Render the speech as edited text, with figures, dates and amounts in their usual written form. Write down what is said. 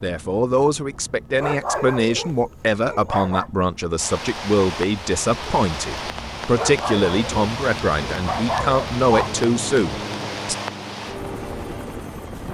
Therefore, those who expect any explanation whatever upon that branch of the subject will be disappointed. Particularly Tom Gradgrind, and he can't know it too soon.